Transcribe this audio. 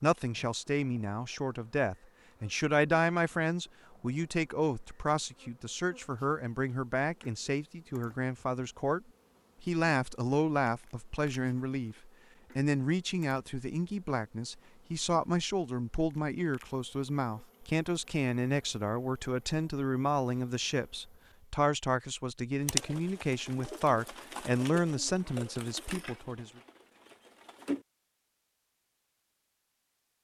Nothing shall stay me now, short of death. And should I die, my friends, will you take oath to prosecute the search for her and bring her back in safety to her grandfather's court?" He laughed a low laugh of pleasure and relief, and then reaching out through the inky blackness, he sought my shoulder and pulled my ear close to his mouth. Kantos Kan and Exodar were to attend to the remodeling of the ships. Tars Tarkas was to get into communication with Thark and learn the sentiments of his people toward his